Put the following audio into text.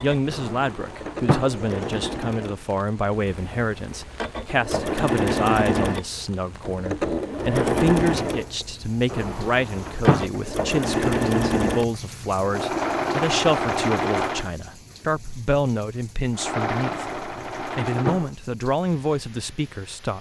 Young Mrs. Ladbruk, whose husband had just come into the farm by way of inheritance, cast covetous eyes on this snug corner, and her fingers itched to make it bright and cozy with chintz curtains and bowls of flowers, and a shelf or two of old china. Sharp bell note impinged from beneath, and in a moment the drawling voice of the speaker stopped.